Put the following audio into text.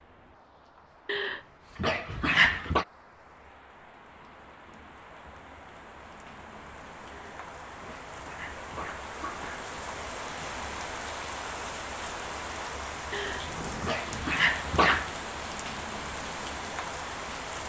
(no speech)